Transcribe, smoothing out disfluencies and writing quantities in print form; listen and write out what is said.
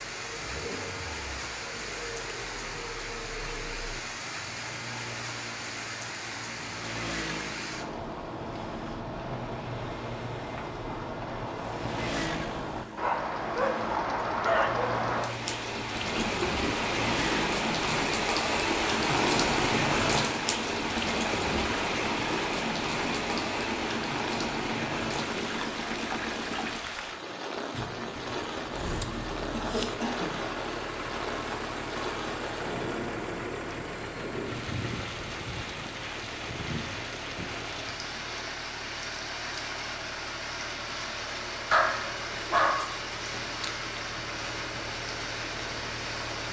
(no speech)